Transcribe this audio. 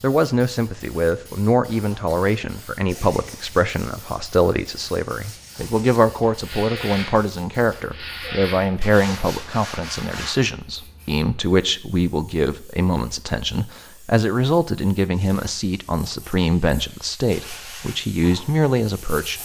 There was no sympathy with, nor even toleration for any public expression of hostility to slavery. It will give our courts a political and partisan character, thereby impairing public confidence in their decisions, theme to which we will give a moment's attention, as it resulted in giving him a seat on the supreme bench of the state, which he used merely as a perch